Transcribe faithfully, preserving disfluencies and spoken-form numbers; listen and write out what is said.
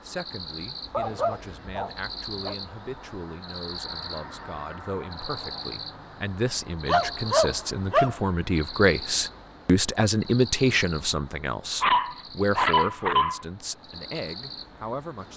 Secondly, inasmuch as man actually and habitually knows and loves God, though imperfectly, and this image consists in the conformity of grace, used as an imitation of something else. Wherefore, for instance, an egg, however much